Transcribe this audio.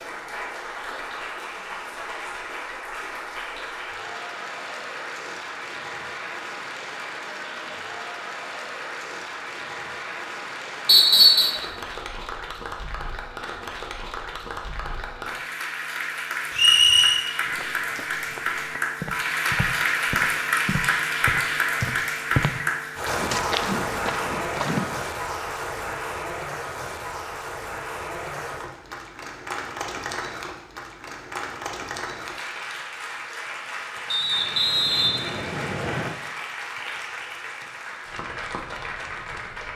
(no speech)